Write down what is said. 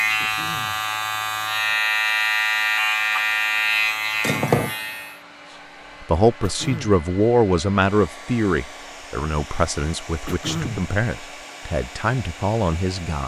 The whole procedure of war was a matter of theory. There were no precedents with which to compare it. It had time to fall on his God.